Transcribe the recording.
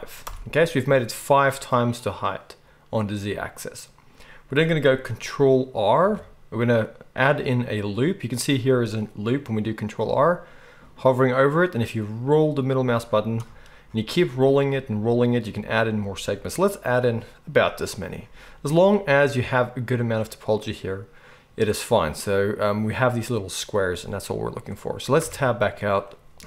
Okay, so we've made it 5 times the height on the z-axis. We're then going to go Control R. We're going to add in a loop. You can see here is a loop when we do Control R, hovering over it. And if you roll the middle mouse button and you keep rolling it, you can add in more segments. Let's add in about this many. As long as you have a good amount of topology here, it is fine. So we have these little squares and that's all we're looking for. So let's tab back out.